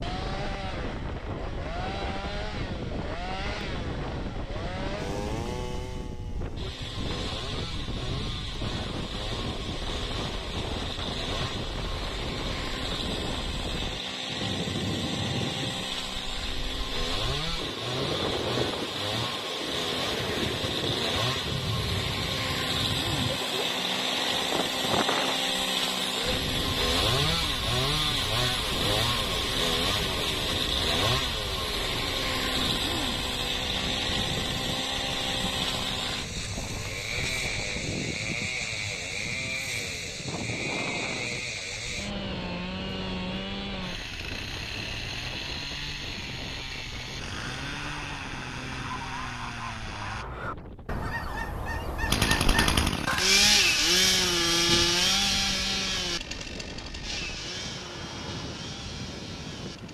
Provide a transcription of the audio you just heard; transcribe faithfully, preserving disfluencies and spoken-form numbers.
(no speech)